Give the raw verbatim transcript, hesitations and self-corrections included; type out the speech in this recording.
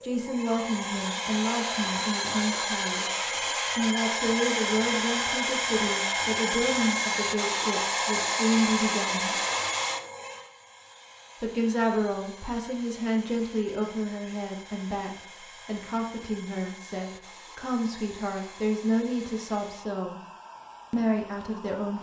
Jason welcomed me and loved me in the king's palace. In that day the word went through the city that the building of the great ship would soon be begun. But Genzaburô, passing his hand gently over her head and back, and comforting her, said, "Come, sweetheart, there is no need to sob so. Marry out of their own